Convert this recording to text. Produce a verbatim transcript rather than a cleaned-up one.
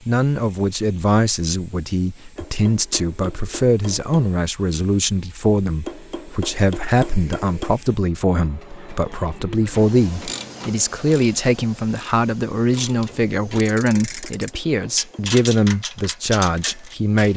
none of which advises what he attends to, but preferred his own rash resolution before them, which have happened unprofitably for him, but profitably for thee. It is clearly taken from the heart of the original figure wherein it appears. Given him this charge, he made